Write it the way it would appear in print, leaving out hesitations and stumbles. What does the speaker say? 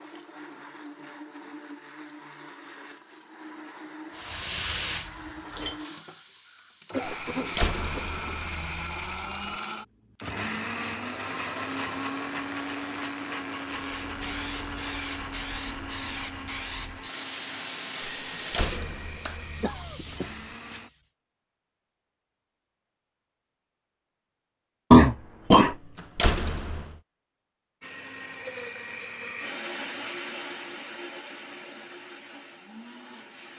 (no speech)